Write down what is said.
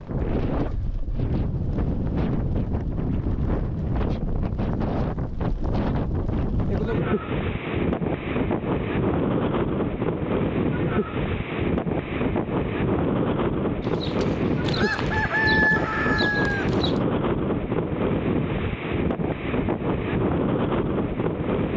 (no speech)